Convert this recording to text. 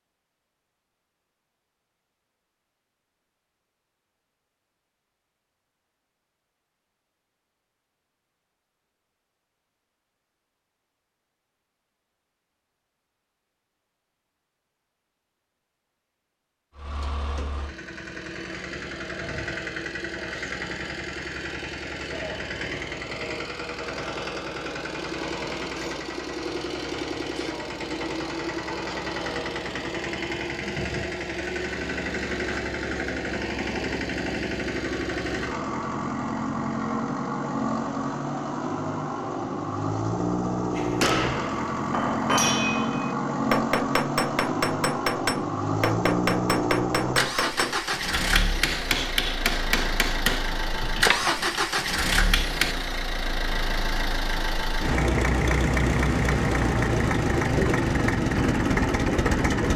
(no speech)